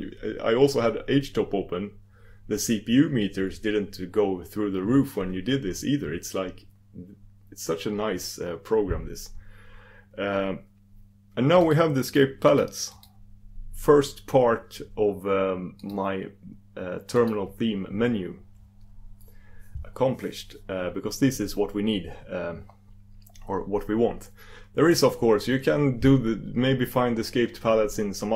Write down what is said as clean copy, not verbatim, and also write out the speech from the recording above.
I also had HTOP open. The CPU meters didn't go through the roof when you did this either. It's like, it's such a nice program, this. And now we have the escape palettes. First part of my terminal theme menu accomplished, because this is what we need, or what we want. There is, of course, you can do maybe find escaped palettes in some